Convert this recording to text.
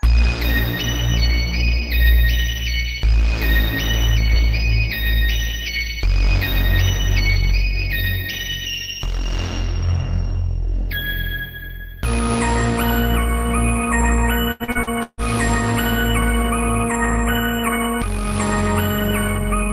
(no speech)